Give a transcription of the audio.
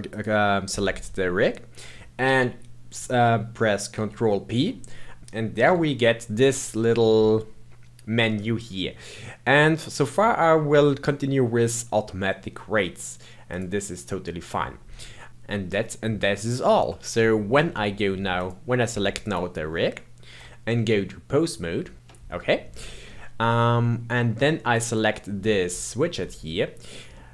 select the rig and press Ctrl P, and there we get this little menu here. And so far I will continue with automatic rates, and this is totally fine. And this is all. So when I select now the rig and go to pose mode, okay, and then I select this widget here,